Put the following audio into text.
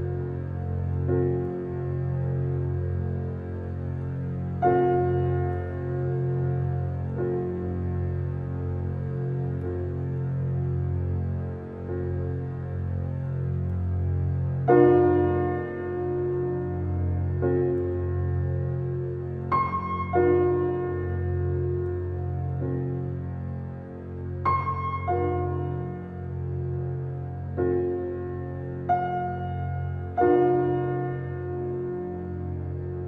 (no speech)